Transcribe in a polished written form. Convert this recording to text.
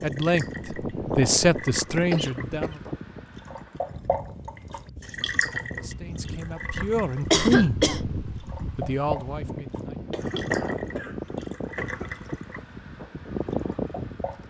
At length, they set the stranger down. The stains came out pure and clean, but the old wife made the night.